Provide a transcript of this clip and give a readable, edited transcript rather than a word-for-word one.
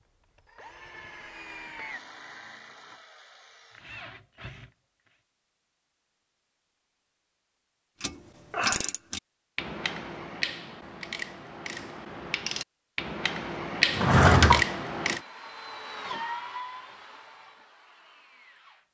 (no speech)